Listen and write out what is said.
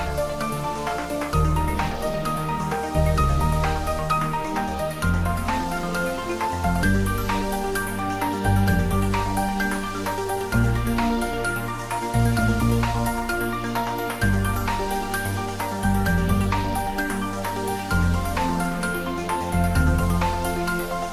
(no speech)